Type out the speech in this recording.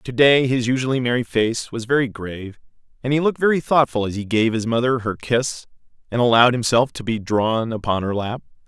Today, his usually merry face was very grave, and he looked very thoughtful as he gave his mother her kiss and allowed himself to be drawn upon her lap.